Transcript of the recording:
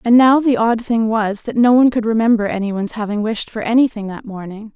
And now the odd thing was that no one could remember anyone's having wished for anything that morning.